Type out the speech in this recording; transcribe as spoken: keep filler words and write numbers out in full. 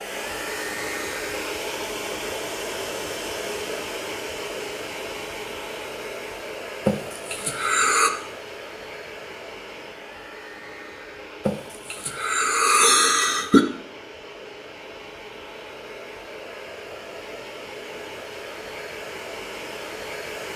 (no speech)